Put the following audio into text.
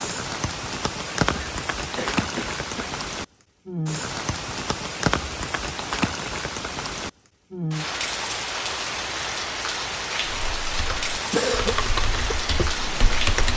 Mm, mm,